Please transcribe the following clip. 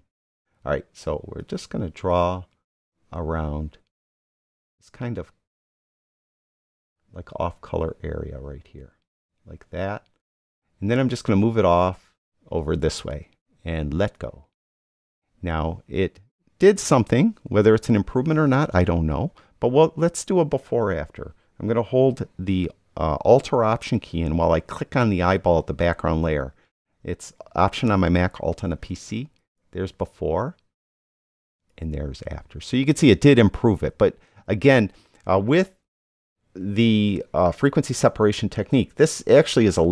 All right, so we're just going to draw around this kind of like off-color area right here, like that. And then I'm just going to move it off over this way and let go. Now, it did something. Whether it's an improvement or not, I don't know. But let's do a before-after. I'm going to hold the Alt or Option key, and while I click on the eyeball at the background layer, it's Option on my Mac, Alt on a PC. There's before, and there's after. So you can see it did improve it. But again, with the frequency separation technique, this actually is a